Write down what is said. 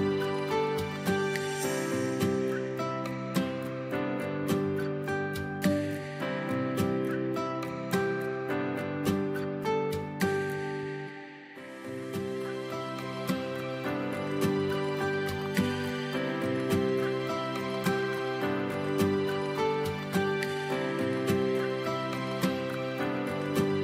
(no speech)